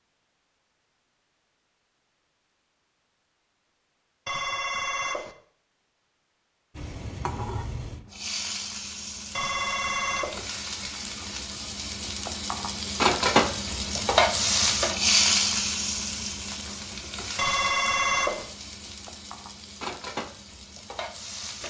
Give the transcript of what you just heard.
(no speech)